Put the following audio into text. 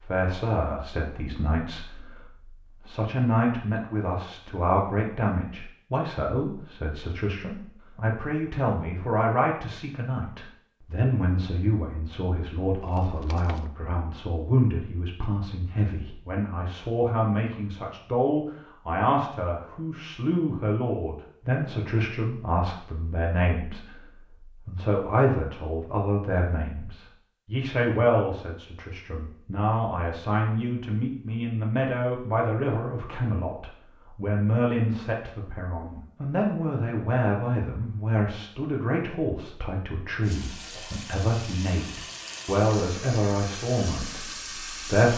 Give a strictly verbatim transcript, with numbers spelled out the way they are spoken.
"Fair Sir," said these knights, "such a knight met with us to our great damage." "Why so?" said Sir Tristram. "I pray you tell me, for I ride to seek a knight." Then when Sir Uwaine saw his lord Arthur lie on the ground sore wounded, he was passing heavy. "When I saw her making such dole, I asked her who slew her lord." Then Sir Tristram asked them their names, and so either told other their names. "Ye say well," said Sir Tristram. "Now I assign you to meet me in the meadow by the river of Camelot, where Merlin set the peron." And then were they ware by them where stood a great horse tied to a tree, and ever he neighed, well as ever I saw knight. Therefore